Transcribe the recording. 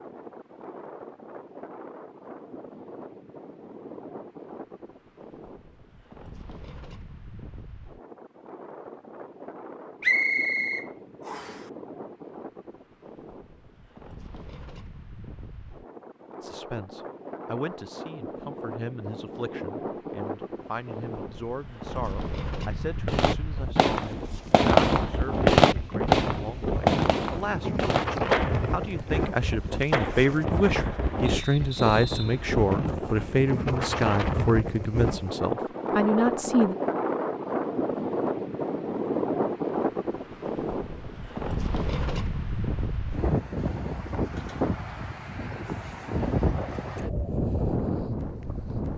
Suspense. I went to see and comfort him in his affliction, and, finding him absorbed in sorrow, I said to him as soon as I saw him, "God preserve thee and grant thee long life." "Alas!" replied he, "how do you think I should obtain the favour you wish for?" He strained his eyes to make sure, but it faded from the sky before he could convince himself. "I do not see the